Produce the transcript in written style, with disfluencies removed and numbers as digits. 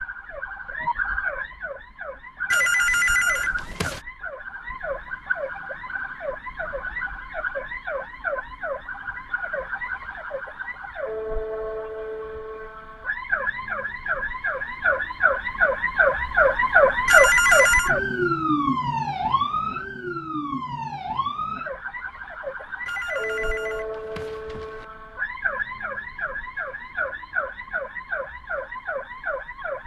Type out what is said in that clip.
(no speech)